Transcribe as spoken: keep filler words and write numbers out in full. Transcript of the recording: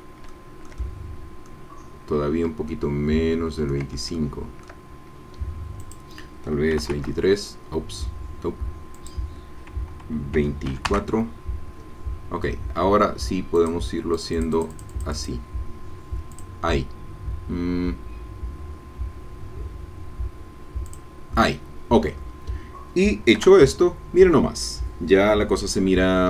Todavía un poquito menos del veinticinco. Tal vez veintitrés. Ups. Nope. veinticuatro. Ok, ahora sí podemos irlo haciendo así. Ahí. Mm. Ahí. Ok. Y hecho esto, miren nomás. Ya la cosa se mira